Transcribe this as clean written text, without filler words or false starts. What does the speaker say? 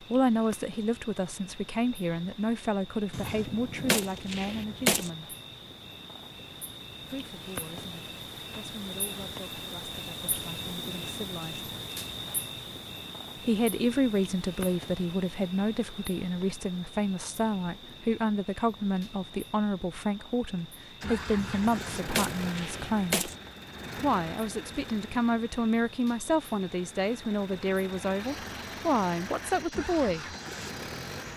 All I know is that he lived with us since we came here, and that no fellow could have behaved more truly like a man and a gentleman. Grief of war, isn't it? That's when we'd all rubbed off the rust of our bush life and were getting civilised. He had every reason to believe that he would have had no difficulty in arresting the famous Starlight, who, under the cognomen of the Honourable Frank Horton, has been for months a partner in his claims. Why, I was expecting to come over to America myself one of these days when all the derry was over. Why, what's up with the boy?